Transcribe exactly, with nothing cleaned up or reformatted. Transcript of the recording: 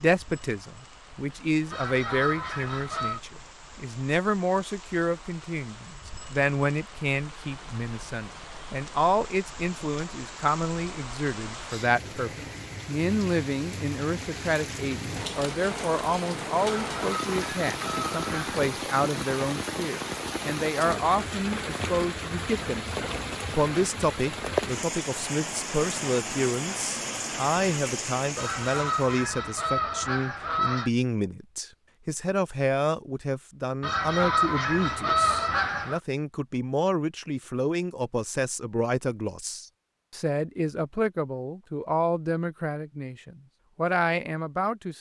Despotism, which is of a very timorous nature, is never more secure of continuance than when it can keep men asunder, and all its influence is commonly exerted for that purpose. Men living in aristocratic ages are therefore almost always closely attached to something placed out of their own sphere, and they are often disposed to forget themselves. Upon this topic, the topic of Smith's personal appearance, I have a kind of melancholy satisfaction in being minute. His head of hair would have done honor to a Brutus. Nothing could be more richly flowing or possess a brighter gloss. Said is applicable to all democratic nations. What I am about to